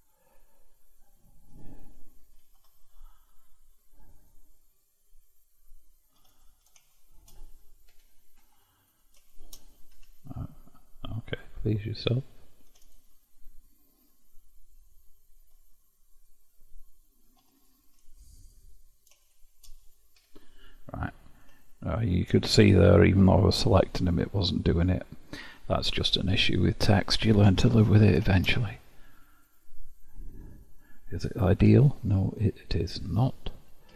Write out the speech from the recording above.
Okay, please yourself. Right. You could see there, even though I was selecting them, it wasn't doing it. That's just an issue with text. You learn to live with it eventually. Is it ideal? No, it is not.